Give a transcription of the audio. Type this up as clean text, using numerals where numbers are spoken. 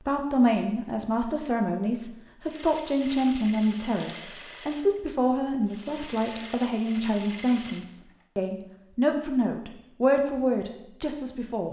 Darth Domain, as Master of Ceremonies, had sought Jane Champion on the terrace, and stood before her in the soft light of the hanging Chinese lanterns. Again, note for note, word for word, just as before.